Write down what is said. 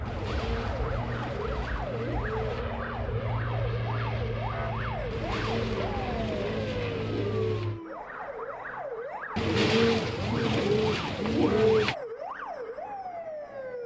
(no speech)